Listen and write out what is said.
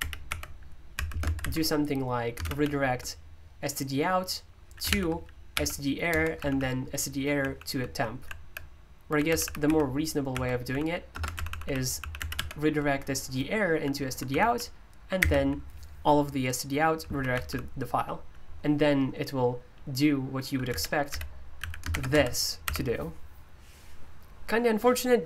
do something like redirect std out to std error and then std error to a temp. Or I guess the more reasonable way of doing it is redirect std error into std out, and then all of the std out redirect to the file. And then it will do what you would expect this to do. Kinda unfortunate,